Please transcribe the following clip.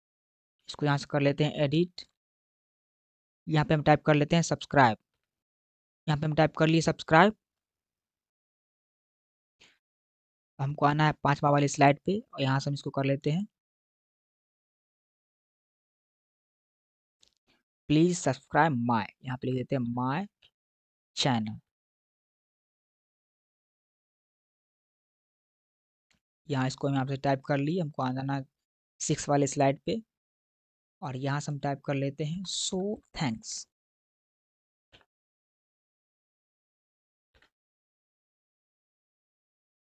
इसको यहाँ से कर लेते हैं एडिट। यहाँ पे हम टाइप कर लेते हैं सब्सक्राइब। यहाँ पे हम टाइप कर लिए सब्सक्राइब। हमको आना है 5वां वाली स्लाइड पे और यहाँ से हम इसको कर लेते हैं प्लीज सब्सक्राइब माय। यहाँ पे लिख देते हैं माय चैनल। यहाँ इसको हम यहाँ से टाइप कर लिए। हमको आना है 6 वाले स्लाइड पे और यहाँ से हम टाइप कर लेते हैं सो थैंक्स।